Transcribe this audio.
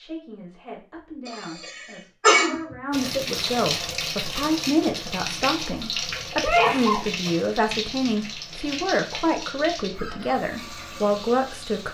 shaking his head up and down as far around as it would go for 5 minutes without stopping, apparently with the view of ascertaining if he were quite correctly put together, while Gluck stood